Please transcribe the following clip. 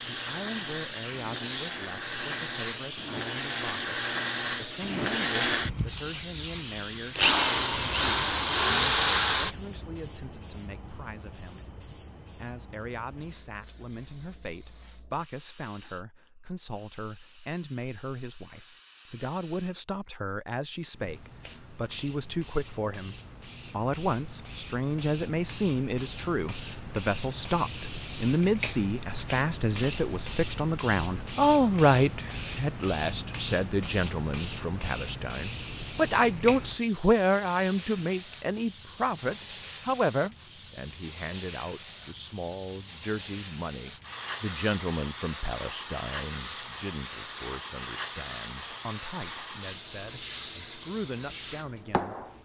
The island where Ariadne was left was the favorite island of Bacchus. The same language, the Turgenian Marrier treacherously attempted to make prize of him. As Ariadne sat lamenting her fate, Bacchus found her, consoled her, and made her his wife. The god would have stopped her as she spake, but she was too quick for him. All at once, strange as it may seem, it is true, the vessel stopped in the mid-sea as fast as if it was fixed on the ground. "All right, at last," said the gentleman from Palestine. "But I don't see where I am to make any profit, however." And he handed out the small, dirty money. The gentleman from Palestine didn't, of course, understand. "On tight," Ned said, "and screw the nuts down again."